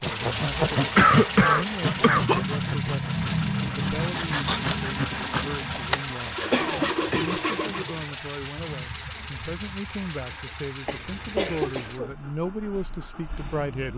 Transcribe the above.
Presently came back to say that the principal's orders were that nobody was to speak to Bridehead